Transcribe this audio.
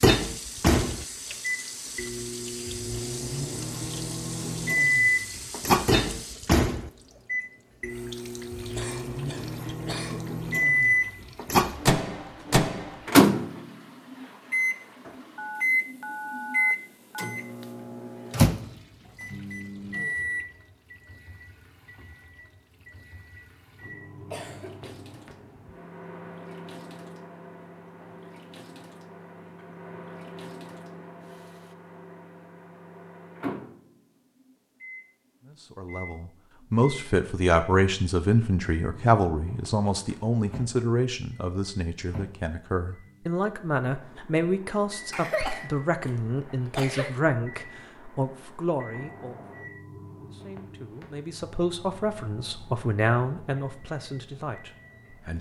Or level most fit for the operations of infantry or cavalry is almost the only consideration of this nature that can occur. In like manner, may we cast up the reckoning in case of rank, of glory, or the same too may be supposed of reference, of renown, and of pleasant delight.